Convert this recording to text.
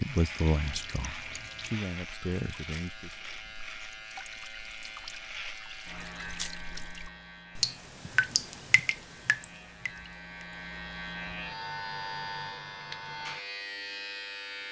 It was the last straw. She ran upstairs with anxious.